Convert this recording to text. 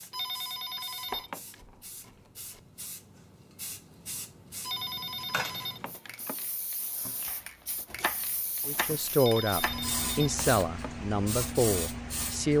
Which are stored up in cellar number 4.